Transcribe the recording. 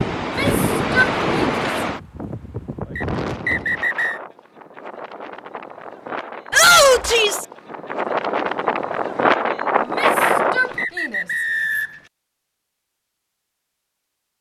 Oh, jeez!